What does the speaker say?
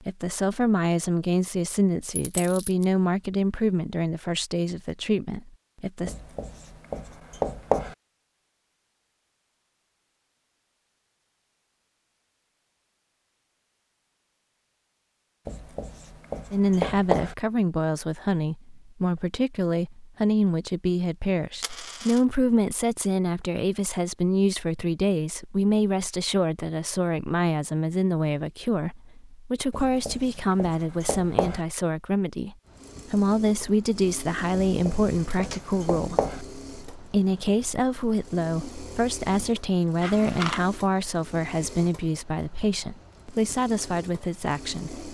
If the sulfur-miasm gains the ascendancy, there will be no marked improvement during the first days of the treatment. And in the habit of covering boils with honey, more particularly honey in which a bee had perished. No improvement sets in after Avis has been used for 3 days. We may rest assured that a psoric miasm is in the way of a cure, which requires to be combated with some anti-psoric remedy. From all this, we deduce the highly important practical rule. In a case of Whitlow, first ascertain whether and how far sulfur has been abused by the patient. Be satisfied with its action.